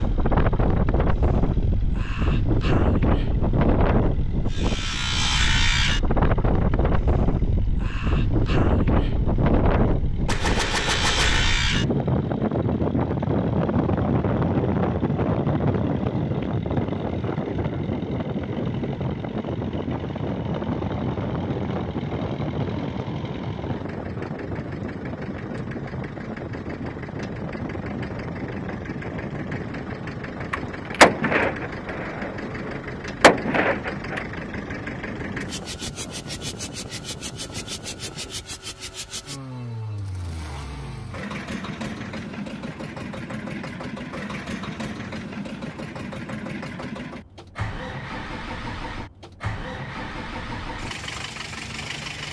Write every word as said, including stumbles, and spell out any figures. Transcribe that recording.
(no speech)